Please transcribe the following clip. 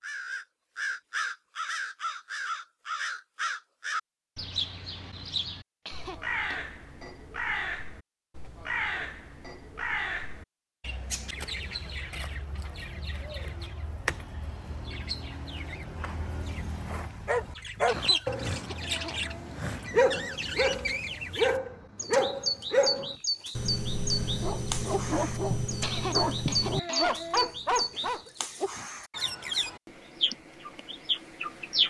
(no speech)